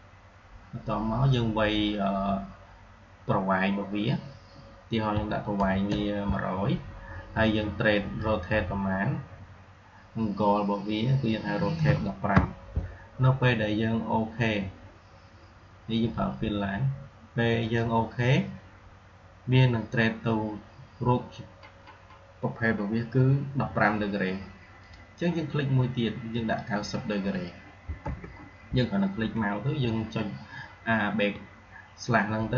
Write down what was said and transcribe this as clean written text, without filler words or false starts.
tò máu dương vây provide một vía thì họ đã provide như mà rồi hay dân trade rotate và mán goal một vía cứ dân hay rotate đập rằm nó về để dân ok đi giúp vào phiên lại về dân ok biên là trade từ root ok một vía cứ đập rằm được rồi chứ dân click môi tiền dân đã thao sập đời rồi dân phải là click màu thứ dân cho bệt slash lần tới